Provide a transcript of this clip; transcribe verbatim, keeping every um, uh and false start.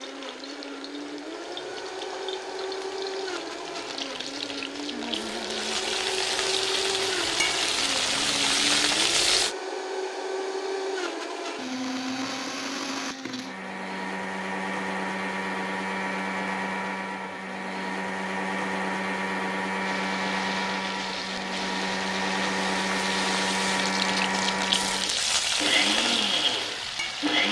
(no speech)